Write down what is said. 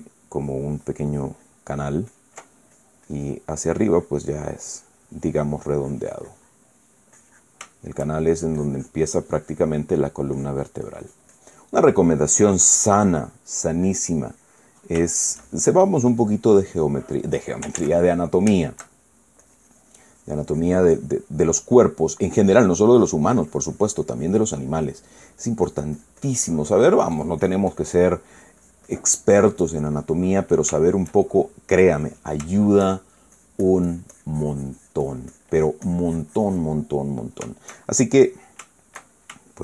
como un pequeño canal y hacia arriba pues ya es, digamos, redondeado. El canal es en donde empieza prácticamente la columna vertebral. Una recomendación sana, sanísima, es sepamos un poquito de anatomía. De anatomía de los cuerpos en general, no solo de los humanos, por supuesto, también de los animales. Es importantísimo saber, no tenemos que ser expertos en anatomía, pero saber un poco, créame, ayuda un montón, pero montón. Así que